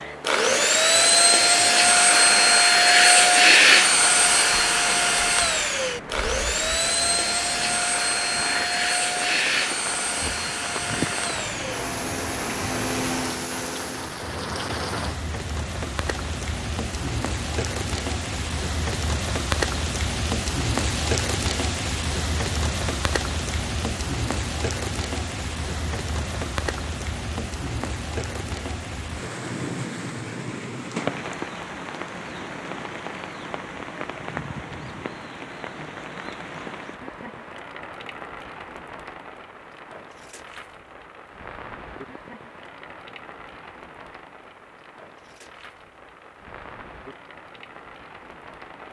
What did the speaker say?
(no speech)